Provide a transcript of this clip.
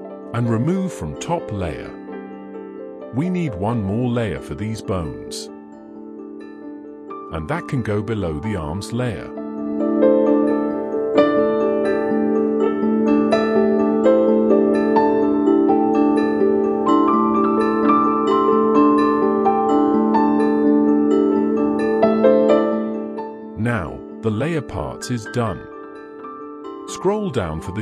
and remove from top layer. We need one more layer for these bones, and that can go below the arms layer. Now, the layer parts is done. Scroll down for the